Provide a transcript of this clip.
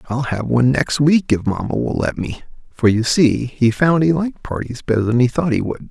I'll have one next week if Mama will let me. For you see, he found he liked parties better than he thought he would.